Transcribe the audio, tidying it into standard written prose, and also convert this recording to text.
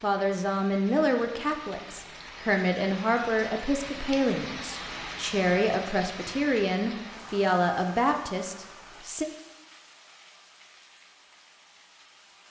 Father Zahm and Miller were Catholics, Kermit and Harper Episcopalians, Cherry a Presbyterian, Fiala a Baptist,